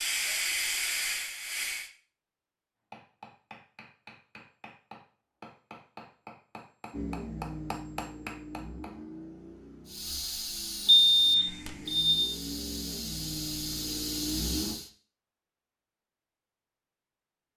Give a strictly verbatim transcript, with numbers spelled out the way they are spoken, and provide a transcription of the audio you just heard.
(no speech)